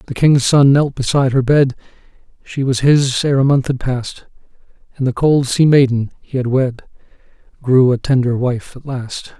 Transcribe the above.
The king's son knelt beside her bed. She was his ere a month had passed, and the cold sea maiden he had wed grew a tender wife at last.